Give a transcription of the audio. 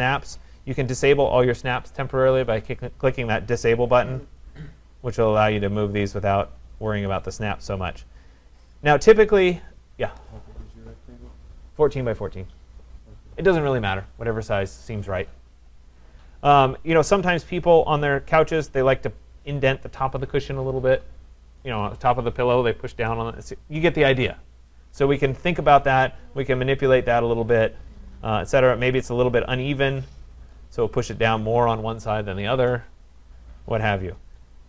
snaps. You can disable all your snaps temporarily by clicking that disable button, which will allow you to move these without worrying about the snap so much. Now, typically, yeah, 14 by 14. It doesn't really matter, whatever size seems right. You know, sometimes people on their couches, they like to indent the top of the cushion a little bit. You know, on the top of the pillow, they push down on it. You get the idea. So we can think about that. We can manipulate that a little bit, et cetera. Maybe it's a little bit uneven, so we'll push it down more on one side than the other, what have you.